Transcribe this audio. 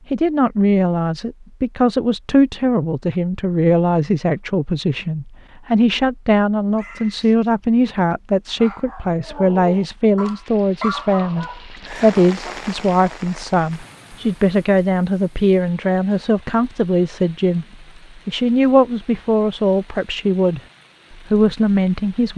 He did not realize it because it was too terrible to him to realize his actual position, and he shut down and locked and sealed up in his heart that secret place where lay his feelings towards his family, that is, his wife and son. "She'd better go down to the pier and drown herself comfortably," said Jim. "If she knew what was before us all, perhaps she would." Who was lamenting his